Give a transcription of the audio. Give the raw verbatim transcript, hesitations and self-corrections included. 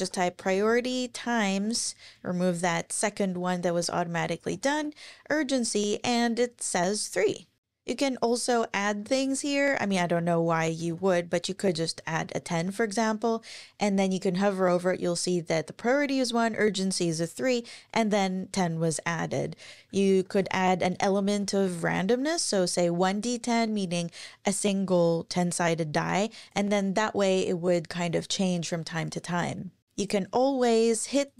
just type priority times, remove that second one that was automatically done, urgency, and it says three. You can also add things here. I mean, I don't know why you would, but you could just add a ten, for example, and then you can hover over it. You'll see that the priority is one, urgency is a three, and then ten was added. You could add an element of randomness. So say one d ten, meaning a single ten-sided die, and then that way it would kind of change from time to time. You can always hit